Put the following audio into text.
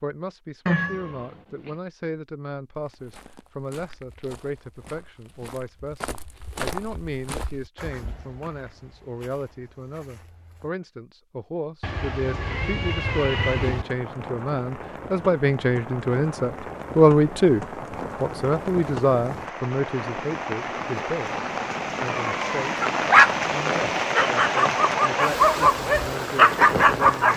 For it must be specially remarked that when I say that a man passes from a lesser to a greater perfection, or vice versa, I do not mean that he is changed from one essence or reality to another. For instance, a horse would be as completely destroyed by being changed into a man as by being changed into an insect. Well, read 2. Whatsoever we desire from motives of hatred is both, as in state and death, neglect